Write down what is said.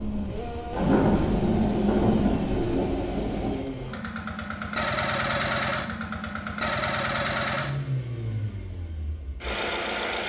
(no speech)